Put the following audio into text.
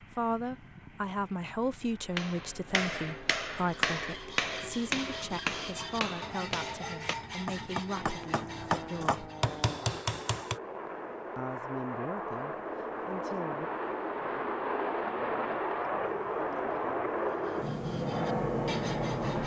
Father, I have my whole future in which to thank you, cried Frederick, seizing the cheque his father held out to him and making rapidly for the door.